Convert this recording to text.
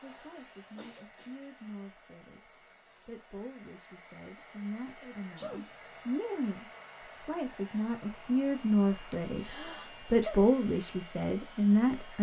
His wife was made a huge noise for this, but boldly she said, "Enough, enough." Mary! Wife was not afeard nor afraid, but boldly she said, "Enough."